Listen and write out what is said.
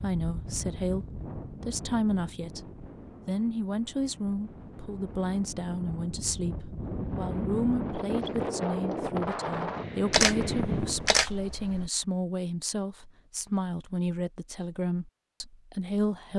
"I know," said Hale. "There's time enough yet." Then he went to his room, pulled the blinds down and went to sleep, while rumour played with his name through the town. The operator, who was speculating in a small way himself, smiled when he read the telegram, and Hale